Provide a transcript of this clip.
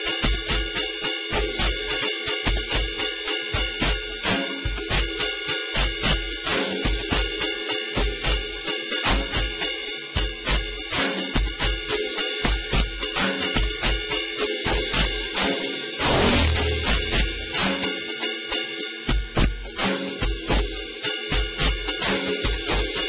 (no speech)